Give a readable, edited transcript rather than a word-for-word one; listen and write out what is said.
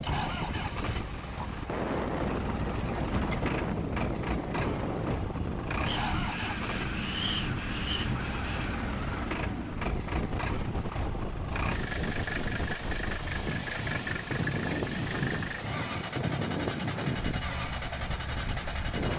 (no speech)